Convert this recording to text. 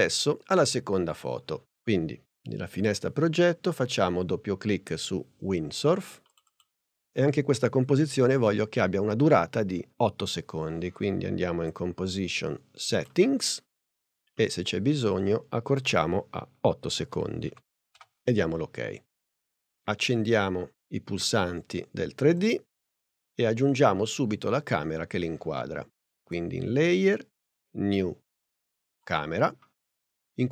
Adesso alla seconda foto, quindi nella finestra progetto facciamo doppio clic su Windsurf e anche questa composizione voglio che abbia una durata di 8 secondi, quindi andiamo in Composition Settings e se c'è bisogno accorciamo a 8 secondi e diamo l'ok. Accendiamo i pulsanti del 3D e aggiungiamo subito la camera che li inquadra, quindi in Layer, New Camera.